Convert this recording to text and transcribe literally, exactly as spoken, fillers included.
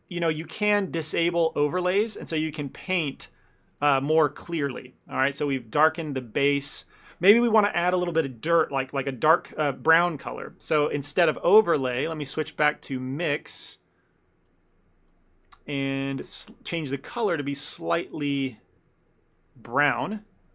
you know, you can disable overlays, and so you can paint uh, more clearly. All right, so we've darkened the base. Maybe we want to add a little bit of dirt, like, like a dark uh, brown color. So instead of overlay, let me switch back to mix and change the color to be slightly brown.